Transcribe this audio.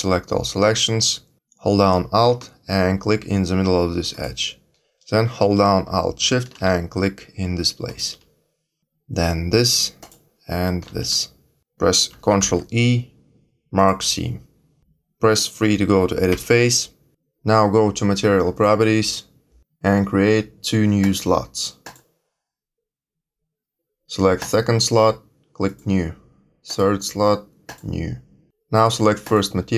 Select all selections, hold down Alt and click in the middle of this edge. Then hold down Alt Shift and click in this place. Then this and this. Press Ctrl E, mark seam. Press free to go to edit face. Now go to material properties and create 2 new slots. Select second slot, click new. Third slot, new. Now select first material